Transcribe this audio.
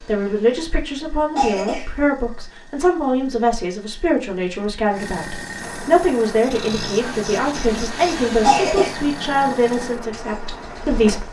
There were religious pictures upon the bureau, prayer books, and some volumes of essays of a spiritual nature were scattered about. Nothing was there to indicate that the occupant was anything but a simple, sweet child of innocence except the these